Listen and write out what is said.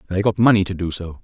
They got money to do so.